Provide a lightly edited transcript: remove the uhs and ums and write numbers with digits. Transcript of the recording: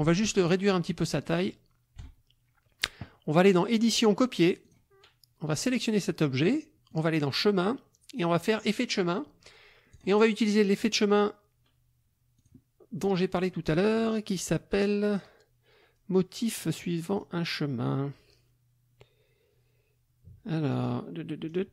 On va juste réduire un petit peu sa taille. On va aller dans édition, copier. On va sélectionner cet objet. On va aller dans chemin. Et on va faire effet de chemin. Et on va utiliser l'effet de chemin dont j'ai parlé tout à l'heure, qui s'appelle motif suivant un chemin. Alors,